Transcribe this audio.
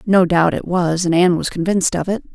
No doubt it was, and Anne was convinced of it.